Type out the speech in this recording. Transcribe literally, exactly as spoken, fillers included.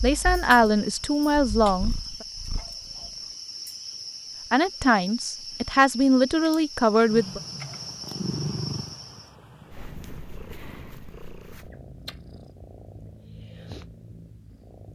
Laysan Island is two miles long, and at times it has been literally covered with birds.